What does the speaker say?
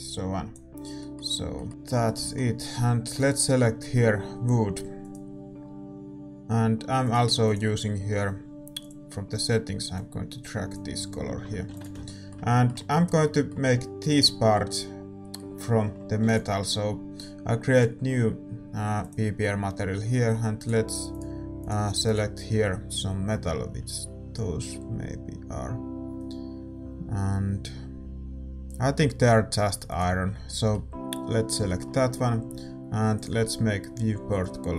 so on. So that's it, and let's select here wood, and I'm also using here from the settings, I'm going to drag this color here, and I'm going to make these parts from the metal. So I'll create new PBR material here, and let's select here some metal, which those maybe are, and I think they are just iron. So let's select that one, and let's make viewport color